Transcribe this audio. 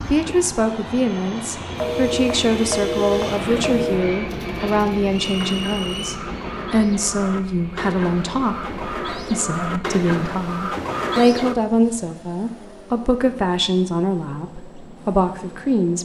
Beatrice spoke with vehemence. Her cheeks showed a circle of richer hue around the unchanging rose. "And so you had a long talk," he said to Bianca. Lay curled up on the sofa, a book of fashions on her lap, a box of creams